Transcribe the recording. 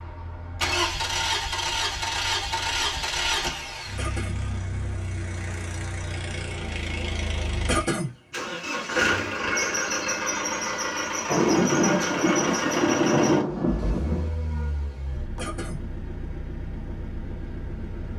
(no speech)